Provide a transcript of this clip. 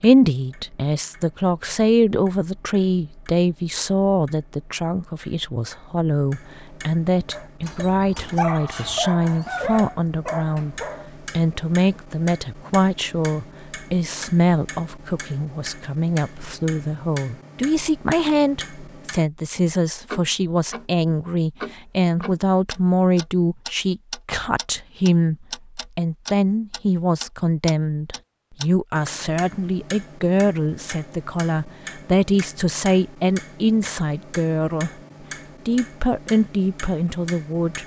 Indeed, as the clock sailed over the tree, Davy saw that the trunk of it was hollow, and that a bright light was shining far underground, and to make the matter quite sure, a smell of cooking was coming up through the hole. "Do you seek my hand?" said the scissors, for she was angry, and without more ado she cut him, and then he was condemned. "You are certainly a girdle," said the collar, "that is to say, an inside girdle." Deeper and deeper into the wood